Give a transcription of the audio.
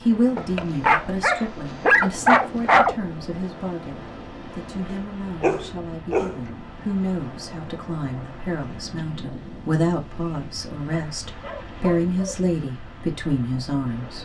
He will deem you but a stripling, and set forth the terms of his bargain, that to him alone shall I be given, who knows how to climb the perilous mountain, without pause or rest, bearing his lady between his arms.